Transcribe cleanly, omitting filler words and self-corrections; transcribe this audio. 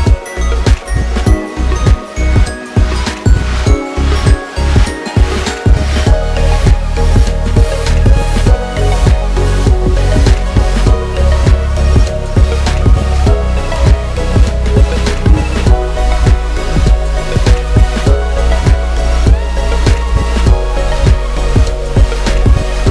(no speech)